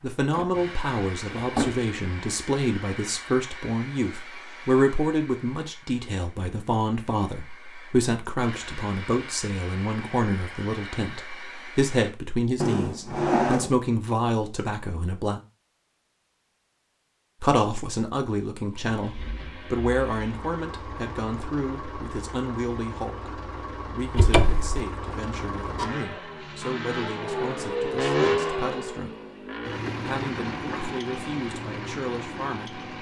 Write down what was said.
The phenomenal powers of observation displayed by this firstborn youth were reported with much detail by the fond father, who sat crouched upon a boat sail in one corner of the little tent, his head between his knees, and smoking vile tobacco in a black. Cut off was an ugly-looking channel, but where our informant had gone through with his unwieldy hulk, we considered it safe to venture with a canoe, so readily responsive to the slightest paddle stroke. Having been hopefully refused by a churlish farmer,